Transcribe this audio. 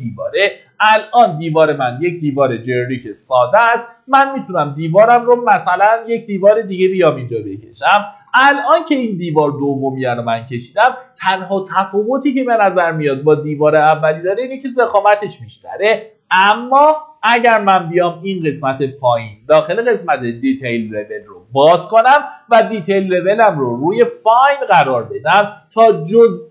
دیواره. الان دیوار من یک دیوار جنریک ساده است. من میتونم دیوارم رو مثلا یک دیوار دیگه بیام اینجا بکشم. الان که این دیوار دومیه رو من کشیدم، تنها تفاوتی که به نظر میاد با دیوار اولی داره اینه که ضخامتش بیشتره. اما اگر من بیام این قسمت پایین داخل قسمت دیتیل لول رو باز کنم و دیتیل لولم رو روی فاین قرار بدم تا